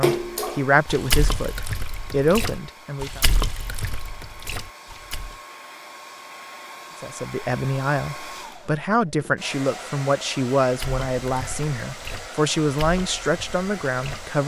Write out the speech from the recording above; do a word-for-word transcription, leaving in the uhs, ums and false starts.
he wrapped it with his foot. It opened, and we found the princess of the Ebony Isle. But how different she looked from what she was when I had last seen her, for she was lying stretched on the ground, covered